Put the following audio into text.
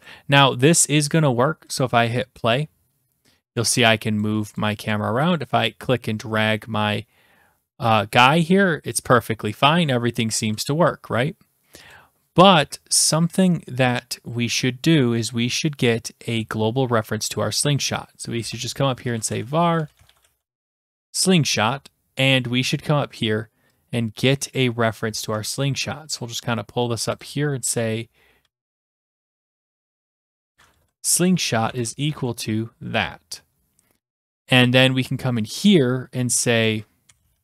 Now this is going to work. So if I hit play, you'll see I can move my camera around. If I click and drag my guy here, it's perfectly fine. Everything seems to work, right? But something that we should do is we should get a global reference to our slingshot. So we should just come up here and say var slingshot, and we should come up here and get a reference to our slingshot. So we'll just kind of pull this up here and say slingshot is equal to that. And then we can come in here and say